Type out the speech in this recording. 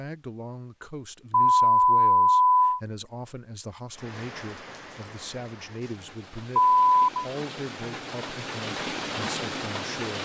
dragged along the coast of New South Wales, and as often as the hostile nature of the savage natives would permit, hauled their boat up at night and sent it on shore.